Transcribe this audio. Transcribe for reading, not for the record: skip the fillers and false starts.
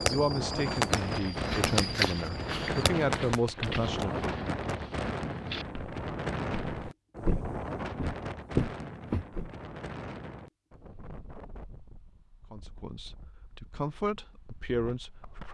You are mistaken indeed, returned Palamon, looking at her most compassionately. Consequence. To comfort, appearance,